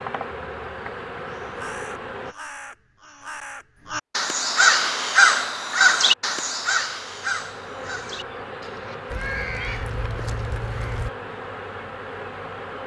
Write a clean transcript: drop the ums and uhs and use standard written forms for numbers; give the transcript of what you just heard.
(no speech)